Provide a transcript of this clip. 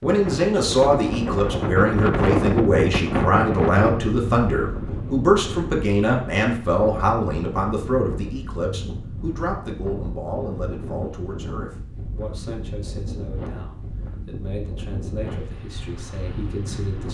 When Inzana saw the eclipse bearing her plaything away, she cried aloud to the thunder, who burst from Pegāna and fell howling upon the throat of the eclipse, who dropped the golden ball and let it fall towards earth. What Sancho said lower down that made the translator of the history say he considered the